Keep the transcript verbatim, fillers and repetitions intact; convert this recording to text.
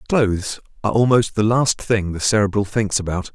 Clothes are almost the last thing the cerebral thinks about.